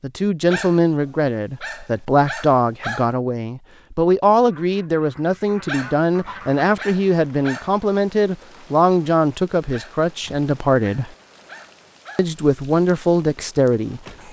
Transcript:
The two gentlemen regretted that Black Dog had got away, but we all agreed there was nothing to be done, and after he had been complimented, Long John took up his crutch and departed. With wonderful dexterity,